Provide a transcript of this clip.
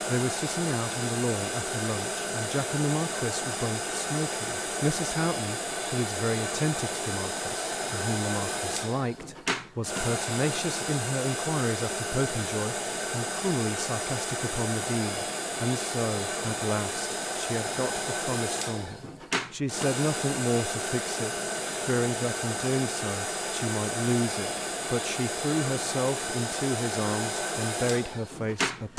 They were sitting out on the lawn after lunch, and Jack and the Marquess were both smoking. Mrs. Houghton, who was very attentive to the Marquess, and whom the Marquess liked, was pertinacious in her inquiries after Popenjoy, and cruelly sarcastic upon the deed. And so, at last, she had got the promise from him. She said nothing more to fix it, fearing that in doing so she might lose it, but she threw herself into his arms and buried her face upon